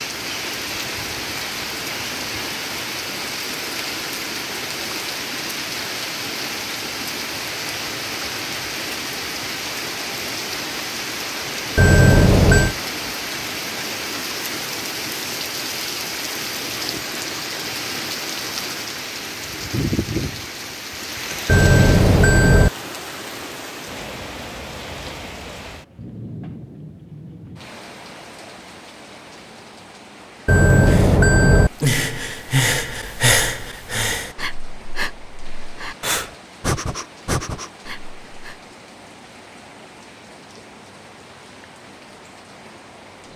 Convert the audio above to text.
(no speech)